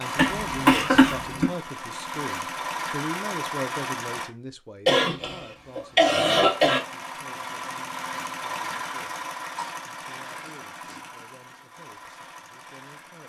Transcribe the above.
The wording list at the top of the screen, so we may as well designate in this way the entire class of